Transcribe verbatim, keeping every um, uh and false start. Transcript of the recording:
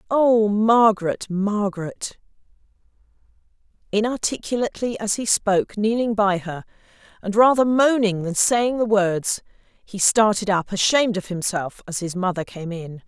"Oh, Margaret, Margaret!" Inarticulately as he spoke, kneeling by her, and rather moaning than saying the words, he started up, ashamed of himself, as his mother came in.